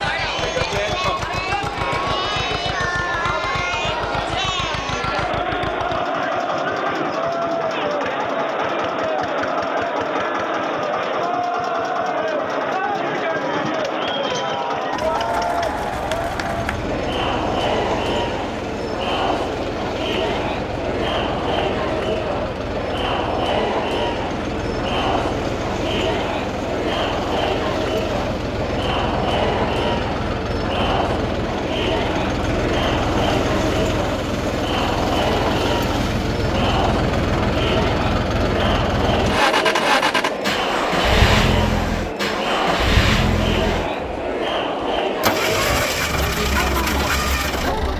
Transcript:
(no speech)